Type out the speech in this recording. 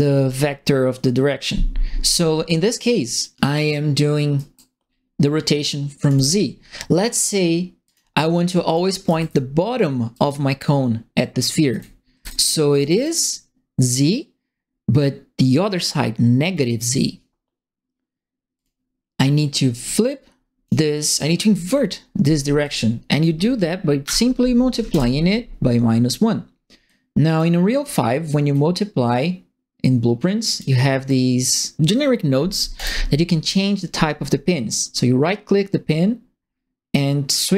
the vector of the direction. So in this case, I am doing the rotation from Z. Let's say I want to always point the bottom of my cone at the sphere. So it is Z, but the other side, negative Z. I need to flip this, I need to invert this direction. And you do that by simply multiplying it by -1. Now in Unreal 5, when you multiply in blueprints, you have these generic nodes that you can change the type of the pins. So you right click the pin and switch